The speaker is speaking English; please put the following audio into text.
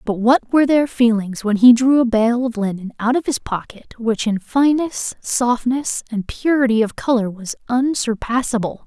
But what were their feelings when he drew a bale of linen out of his pocket, which in fineness, softness, and purity of color was unsurpassable?